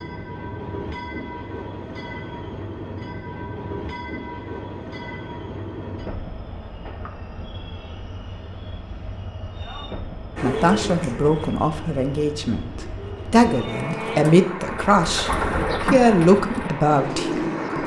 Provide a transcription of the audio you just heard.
Natasha had broken off her engagement. Staggering amid the crush, Pierre looked about him.